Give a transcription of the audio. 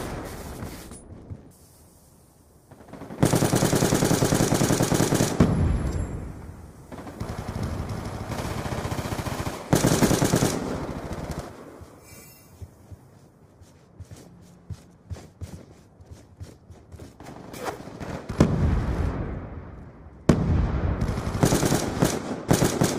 (no speech)